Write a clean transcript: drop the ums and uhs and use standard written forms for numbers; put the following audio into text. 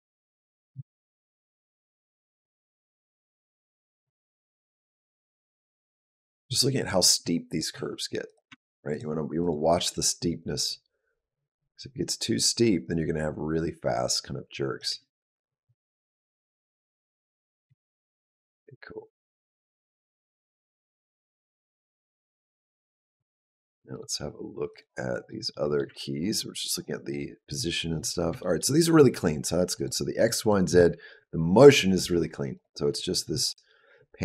Just looking at how steep these curves get, right? You want to watch the steepness. Because if it gets too steep, then you're going to have really fast kind of jerks. Okay, cool. Now let's have a look at these other keys. We're just looking at the position and stuff. All right, so these are really clean, so that's good. So the X, Y, and Z, the motion is really clean. So it's just this